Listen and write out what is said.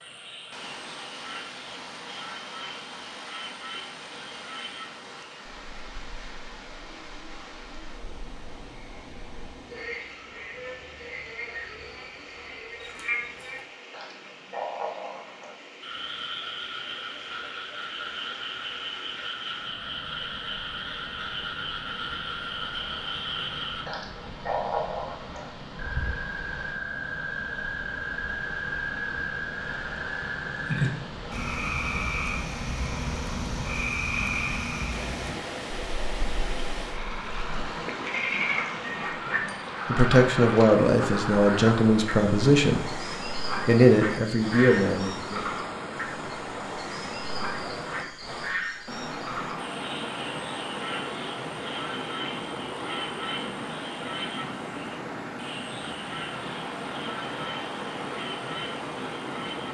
The protection of wildlife is now a gentleman's proposition, and in it every real man.